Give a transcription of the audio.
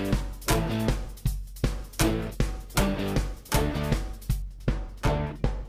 (no speech)